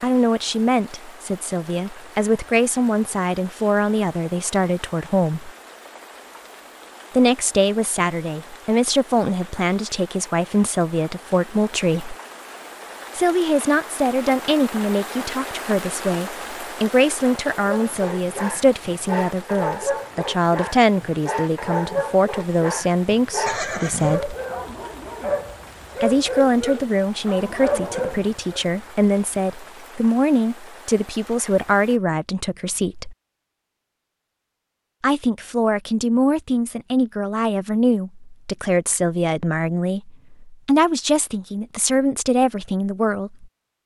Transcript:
I don't know what she meant, said Sylvia, as with Grace on one side and Flora on the other they started toward home. The next day was Saturday, and Mr. Fulton had planned to take his wife and Sylvia to Fort Moultrie. Sylvia has not said or done anything to make you talk to her this way, and Grace linked her arm in Sylvia's and stood facing the other girls. A child of 10 could easily come into the fort over those sandbanks, he said. As each girl entered the room, she made a curtsy to the pretty teacher, and then said, "Good morning," to the pupils who had already arrived and took her seat. "I think Flora can do more things than any girl I ever knew," declared Sylvia admiringly. "And I was just thinking that the servants did everything in the world."